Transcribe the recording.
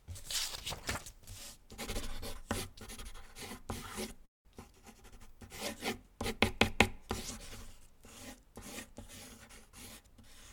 (no speech)